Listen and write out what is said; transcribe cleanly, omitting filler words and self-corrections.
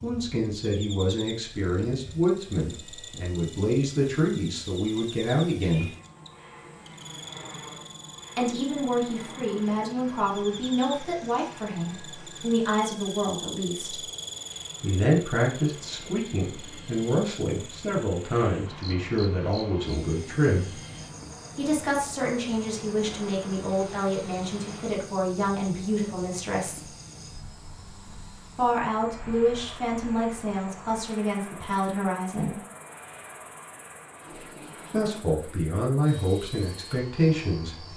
Coonskin said he was an experienced woodsman and would blaze the trees so we would get out again. And even were he free, Magdalen Crawford would be no fit wife for him, in the eyes of the world at least. He then practiced squeaking and rustling several times to be sure that all was in good trim. He discussed certain changes he wished to make in the old Elliott mansion to fit it for a young and beautiful mistress. Far out, bluish, phantom-like sails clustered against the pallid horizon. Successful beyond my hopes and expectations,